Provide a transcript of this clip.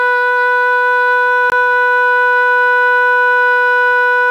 (no speech)